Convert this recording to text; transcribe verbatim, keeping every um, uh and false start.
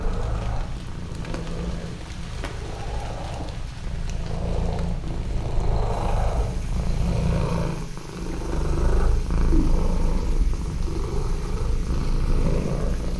(no speech)